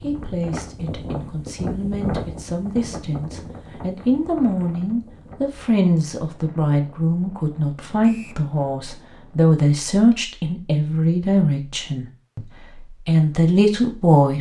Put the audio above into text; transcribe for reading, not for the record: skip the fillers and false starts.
He placed it in concealment at some distance, and in the morning the friends of the bridegroom could not find the horse, though they searched in every direction. And the little boy